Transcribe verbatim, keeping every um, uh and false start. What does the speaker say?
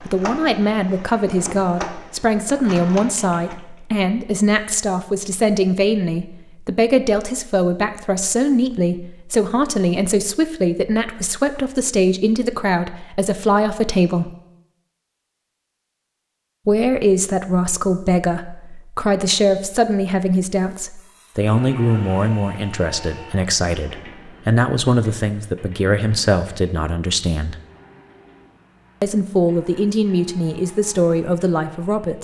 The one-eyed man recovered his guard, sprang suddenly on one side, and, as Nat's staff was descending vainly, the beggar dealt his foe a back thrust so neatly, so heartily and so swiftly that Nat was swept off the stage into the crowd as a fly off a table. "Where is that rascal beggar?" cried the sheriff, suddenly having his doubts. They only grew more and more interested and excited, and that was one of the things that Bagheera himself did not understand. The rise and fall of the Indian Mutiny is the story of the life of Robert.